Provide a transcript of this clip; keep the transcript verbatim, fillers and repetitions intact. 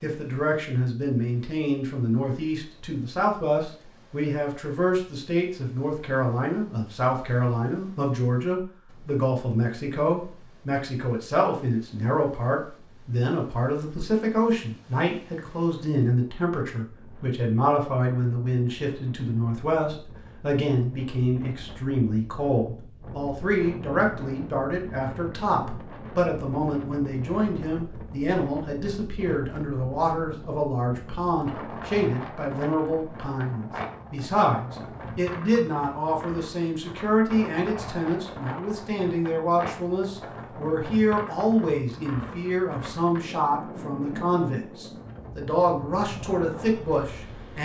if the direction has been maintained from the northeast to the southwest, we have traversed the states of North Carolina, of South Carolina, of Georgia, the Gulf of Mexico, Mexico itself in its narrow part, then a part of the Pacific Ocean. Night had closed in, and the temperature, which had modified when the wind shifted to the northwest, again became extremely cold. All three directly darted after Top, but at the moment when they joined him, the animal had disappeared under the waters of a large pond shaded by venerable pines. Besides, it did not offer the same security, and its tenants, notwithstanding their watchfulness, were here always in fear of some shot from the convicts. The dog rushed toward a thick bush,